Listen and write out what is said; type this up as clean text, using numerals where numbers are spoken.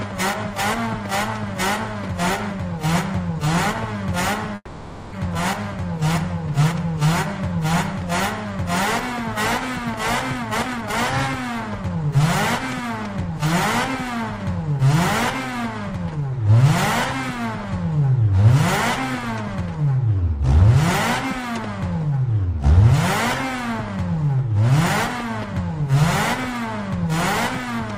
(no speech)